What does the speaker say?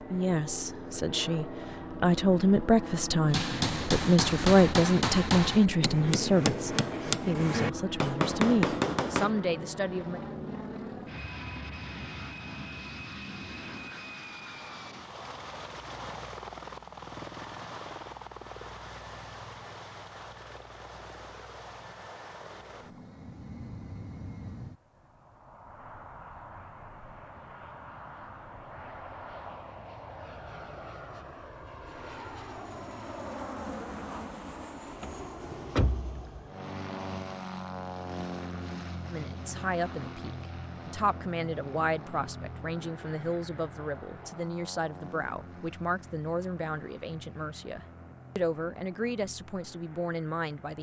"Yes," said she, "I told him at breakfast time. But Mr. Blake doesn't take much interest in his servants. He leaves all such matters to me. Some day the study of high up in the peak. The top commanded a wide prospect ranging from the hills above the Ribble to the near side of the Brow, which marked the northern boundary of ancient Mercia. Over and agreed as to points to be borne in mind by the